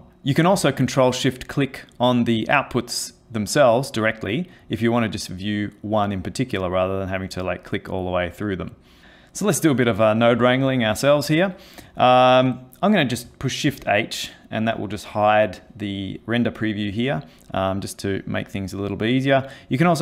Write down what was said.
You can also Control-Shift-Click on the outputs themselves directly if you want to just view one in particular rather than having to like click all the way through them. So let's do a bit of node wrangling ourselves here. I'm going to just push Shift-H and that will just hide the render preview here just to make things a little bit easier. You can also